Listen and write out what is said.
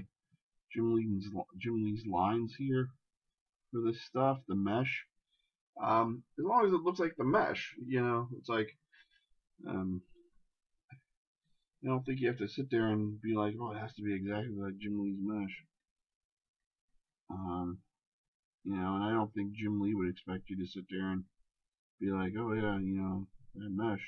Jim Lee's lines here for this stuff, the mesh. As long as it looks like the mesh, you know, it's like, I don't think you have to sit there and be like, oh, it has to be exactly like Jim Lee's mesh. You know, and I don't think Jim Lee would expect you to sit there and be like, oh yeah, you know, that mesh.